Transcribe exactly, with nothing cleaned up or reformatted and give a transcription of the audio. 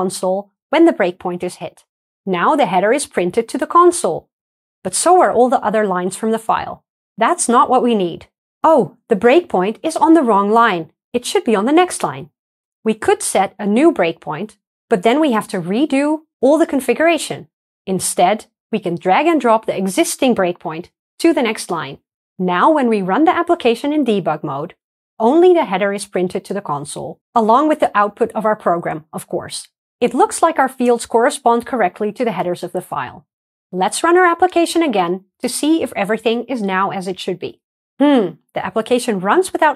console when the breakpoint is hit. Now the header is printed to the console. But so are all the other lines from the file. That's not what we need. Oh, the breakpoint is on the wrong line. It should be on the next line. We could set a new breakpoint, but then we have to redo all the configuration. Instead, we can drag and drop the existing breakpoint to the next line. Now when we run the application in debug mode, only the header is printed to the console, along with the output of our program, of course. It looks like our fields correspond correctly to the headers of the file. Let's run our application again to see if everything is now as it should be. Hmm, the application runs without